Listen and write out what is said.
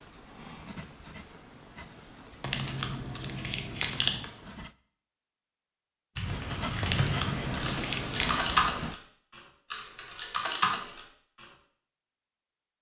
(no speech)